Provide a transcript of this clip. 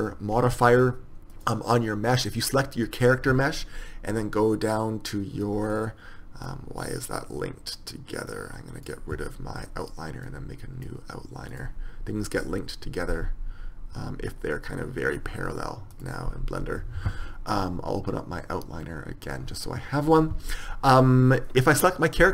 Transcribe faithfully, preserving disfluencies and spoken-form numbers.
modifier um, on your mesh. If you select your character mesh and then go down to your, um, why is that linked together? I'm going to get rid of my outliner and then make a new outliner. Things get linked together um, if they're kind of very parallel now in Blender. Um, I'll open up my outliner again just so I have one. Um, if I select my character